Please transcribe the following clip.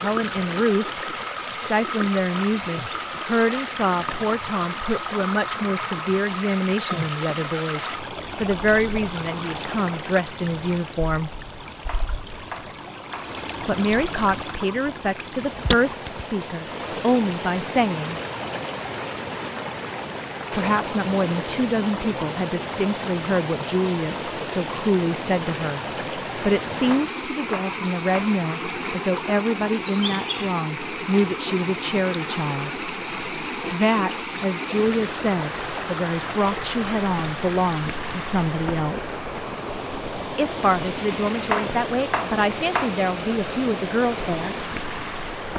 Helen and Ruth, stifling their amusement, heard and saw poor Tom put through a much more severe examination than the other boys, for the very reason that he had come dressed in his uniform. But Mary Cox paid her respects to the first speaker only by saying, perhaps not more than 24 people had distinctly heard what Julia so cruelly said to her, but it seemed to the girl from the Red Mill as though everybody in that throng knew that she was a charity child. That, as Julia said, the very frock she had on belonged to somebody else. It's farther to the dormitories that way, but I fancy there'll be a few of the girls there.